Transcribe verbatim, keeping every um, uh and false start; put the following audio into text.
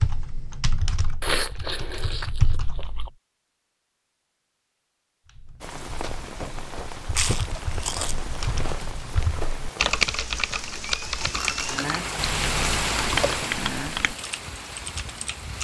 (no speech)